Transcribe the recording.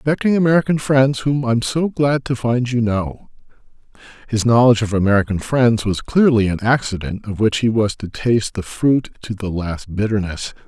Connecting American friends whom I'm so glad to find you know. His knowledge of American friends was clearly an accident of which he was to taste the fruit to the last bitterness.